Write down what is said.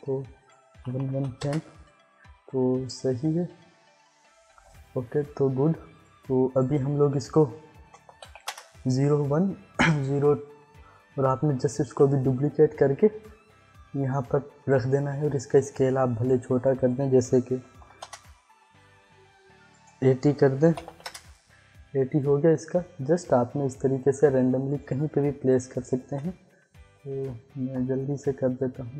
तो 1110 तो सही है। ओके तो गुड। तो अभी हम लोग इसको 01 0 और आपने जस्ट इसको अभी डुप्लीकेट करके यहाँ पर रख देना है और इसका स्केल आप भले छोटा कर दें, जैसे कि 80 कर दें। 80 हो गया इसका। जस्ट आपने इस तरीके से रेंडमली कहीं पे भी प्लेस कर सकते हैं। तो मैं जल्दी से कर देता हूँ